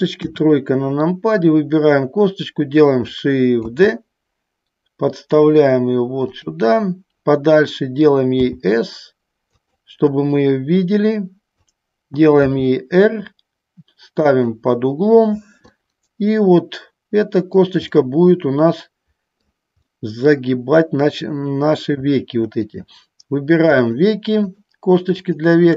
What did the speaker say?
тройка на нампаде, выбираем косточку, делаем Shift-D, подставляем ее вот сюда, подальше делаем ей S, чтобы мы ее видели, делаем ей R, ставим под углом, и вот эта косточка будет у нас загибать наши веки вот эти. Выбираем веки, косточки для век.